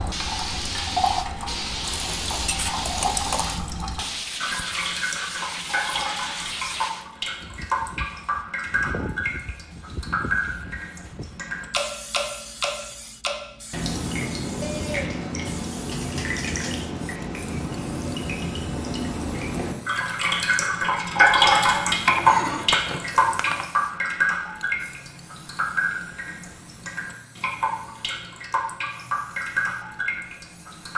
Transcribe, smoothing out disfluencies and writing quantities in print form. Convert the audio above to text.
(no speech)